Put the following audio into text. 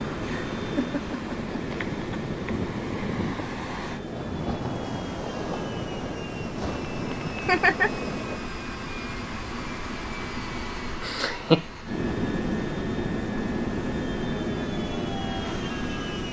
(no speech)